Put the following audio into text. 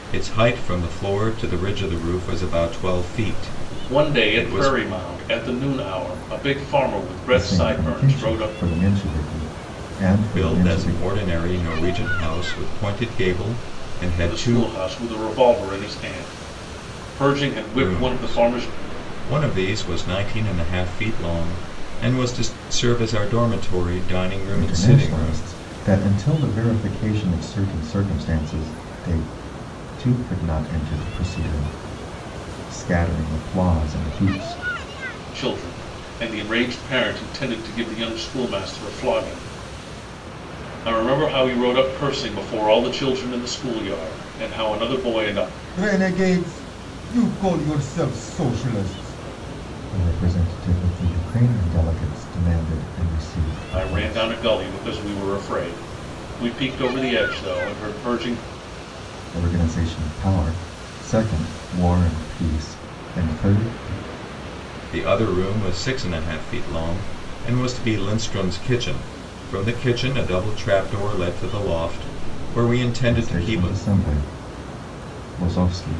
Its height from the floor to the ridge of the roof was about 12 feet. One day at Prairie Mound, at the noon hour, a big farmer with red sideburns rode up. Built as an ordinary Norwegian house with pointed gable and had schoolhouse with a revolver in his hand. Pershing had whipped one of the farmer's. One of these was 19.5 feet long and was to serve as our dormitory, dining room, and sitting room. That until the verification of certain circumstances, they too could not enter the proceeding, scattering of flaws and abuse. Children, and the enraged parent intended to give the young schoolmaster a flogging. I remember how he rode up cursing before all the children in the schoolyard, and how another boy and renegades, you call yourselves socialists. A representative of the Ukrainian delegates demanded and received. I ran down a gully because we were afraid. We peeked over the edge, though, and heard Pershing. Organization of power. Second, war and peace. And third. The other room was 6.5 feet long, and was to be Lindstrom's kitchen. From the kitchen, a double trapdoor led to the loft, where we intended to keep it. Lozovsky.